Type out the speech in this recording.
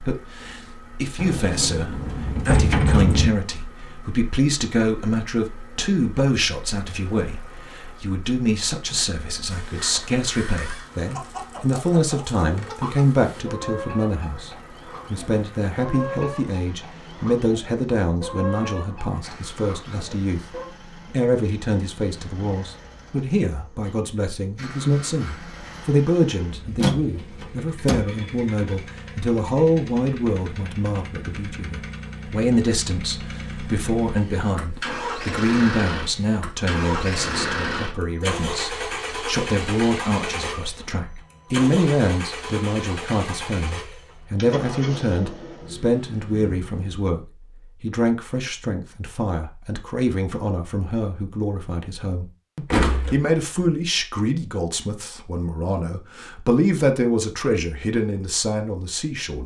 But if you, fair sir, out of your kind charity, would be pleased to go a matter of 2 bow shots out of your way, you would do me such a service as I could scarce repay. Then, in the fullness of time, they came back to the Tilford Manor House, and spent their happy, healthy age amid those heather downs where Nigel had passed his first lusty youth, ere ever he turned his face to the wars. But here, by God's blessing, it was not so, for they burgeoned and they grew, ever fairer and more noble, until the whole wide world might marvel at the beauty of it. Way in the distance, before and behind, the green boughs, now turning in places to a coppery redness, shot their broad arches across the track. In many lands did Nigel carve his fame, and ever as he returned, spent and weary from his work, he drank fresh strength and fire, and craving for honour from her who glorified his home. He made a foolish, greedy goldsmith, one Morano, believe that there was a treasure hidden in the sand on the seashore